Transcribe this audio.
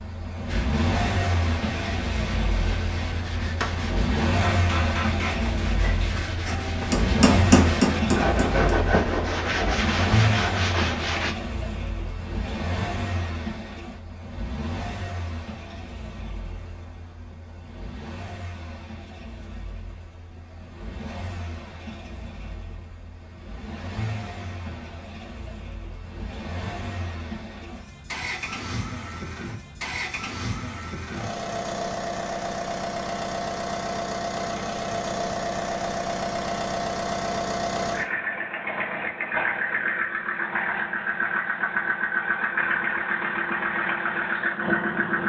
(no speech)